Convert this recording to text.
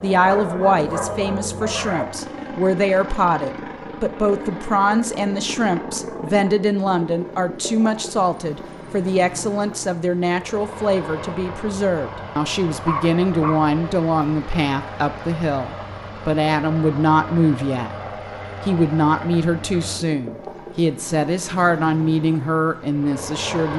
The Isle of Wight is famous for shrimps, where they are potted, but both the prawns and the shrimps vended in London are too much salted for the excellence of their natural flavor to be preserved. Now she was beginning to wind along the path up the hill, but Adam would not move yet. He would not meet her too soon. He had set his heart on meeting her in this assured